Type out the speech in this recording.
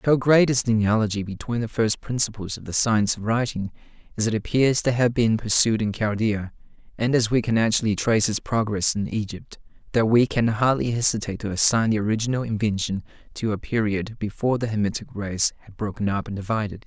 Her greatest analogy between the first principles of the science of writing as it appears to have been pursued in Chaldea, and as we can actually trace its progress in Egypt, that we can hardly hesitate to assign the original invention to a period before the Hamitic race had broken up and divided.